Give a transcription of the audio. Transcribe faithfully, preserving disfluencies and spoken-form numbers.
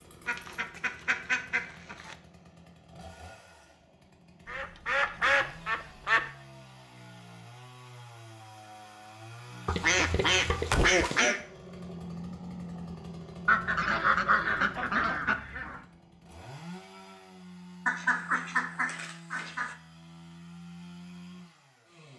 (no speech)